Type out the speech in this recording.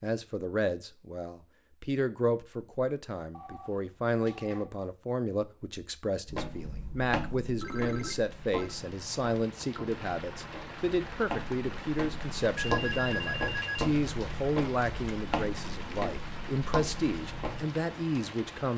As for the Reds, well, Peter groped for quite a time before he finally came upon a formula which expressed his feeling. Mac, with his grim, set face and his silent, secretive habits, fitted perfectly to Peter's conception of a dynamiter. Teas were wholly lacking in the graces of life, in prestige, and that ease which comes